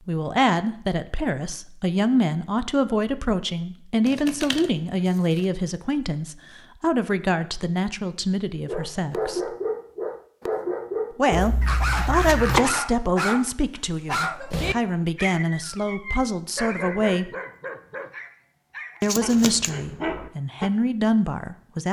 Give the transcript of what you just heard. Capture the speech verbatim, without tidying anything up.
We will add that at Paris, a young man ought to avoid approaching and even saluting a young lady of his acquaintance out of regard to the natural timidity of her sex. "Well, I thought I would just step over and speak to you," Hiram began in a slow, puzzled sort of a way. There was a mystery, and Henry Dunbar was